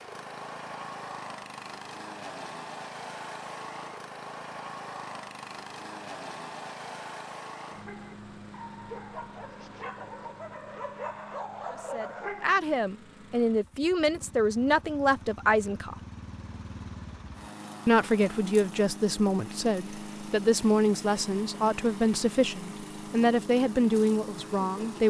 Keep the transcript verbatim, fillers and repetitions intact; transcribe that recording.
Said, "At him!" And in a few minutes there was nothing left of Eisenkopf. Not forget what you have just this moment said, that this morning's lessons ought to have been sufficient, and that if they had been doing what was wrong, they